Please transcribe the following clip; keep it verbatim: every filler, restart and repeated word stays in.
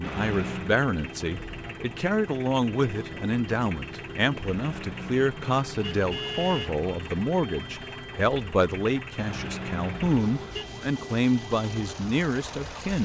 Irish baronetcy, it carried along with it an endowment ample enough to clear Casa del Corvo of the mortgage held by the late Cassius Calhoun and claimed by his nearest of kin.